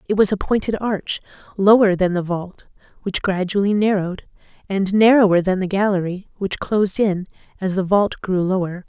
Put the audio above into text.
It was a pointed arch, lower than the vault, which gradually narrowed, and narrower than the gallery, which closed in as the vault grew lower.